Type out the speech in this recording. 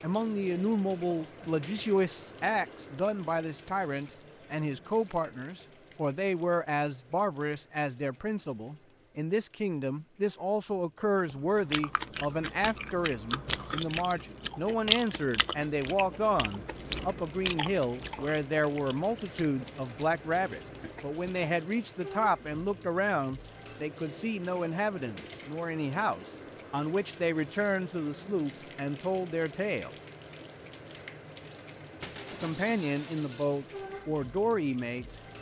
Among the innumerable flagitious acts done by this tyrant and his co-partners, for they were as barbarous as their principal, in this kingdom, this also occurs worthy of an aphorism in the margin. No one answered, and they walked on, up a green hill, where there were multitudes of black rabbits. But when they had reached the top and looked around, they could see no inhabitants, nor any house, on which they returned to the sloop and told their tale. His companion in the boat, or dory mate,